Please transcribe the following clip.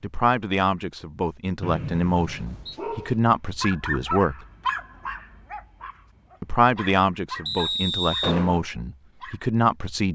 Deprived of the objects of both intellect and emotion, he could not proceed to his work. Deprived of the objects of both intellect and emotion, he could not proceed